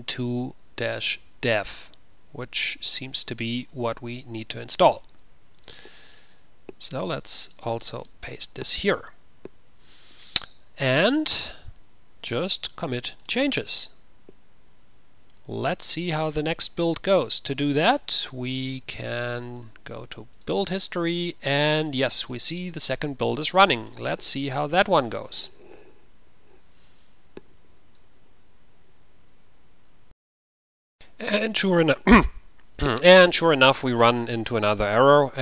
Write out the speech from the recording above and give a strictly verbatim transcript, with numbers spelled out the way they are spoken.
to dash dev, which seems to be what we need to install. So let's also paste this here and just commit changes. Let's see how the next build goes. To do that, we can go to build history, and yes, we see the second build is running. Let's see how that one goes. And sure enough, and sure enough, we run into another error.